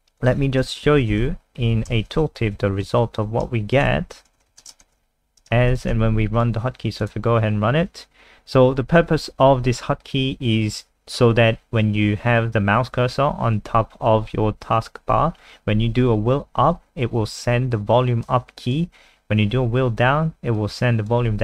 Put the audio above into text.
let me just show you in a tooltip the result of what we get as and when we run the hotkey. So if we go ahead and run it, so the purpose of this hotkey is so that when you have the mouse cursor on top of your taskbar, when you do a wheel up, it will send the volume up key. When you do a wheel down, it will send the volume down.